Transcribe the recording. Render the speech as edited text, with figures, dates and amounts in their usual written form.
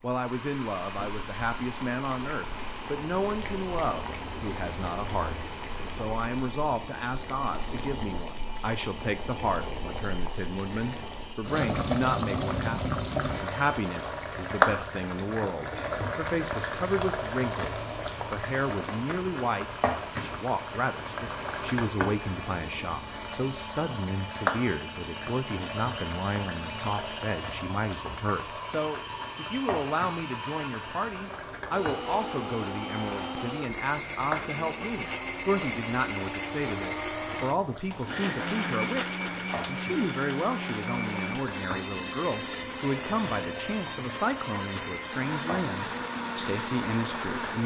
While I was in love, I was the happiest man on earth. But no one can love who has not a heart. So I am resolved to ask Oz to give me one. I shall take the heart, returned the Tin Woodman. For brains do not make one happy, and happiness is the best thing in the world. Her face was covered with wrinkles. Her hair was nearly white, and she walked rather stiffly. She was awakened by a shock, so sudden and severe that if Dorothy had not been lying on the soft bed, she might have been hurt. So, if you will allow me to join your party, I will also go to the Emerald City and ask Oz to help me. Dorothy did not know what to say to this, for all the people seemed to think her a witch, and she knew very well she was only an ordinary little girl who had come by the chance of a cyclone into a strange land. Stacy and his crew